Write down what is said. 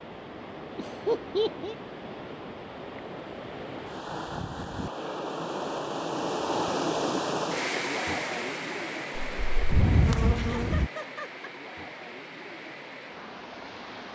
(no speech)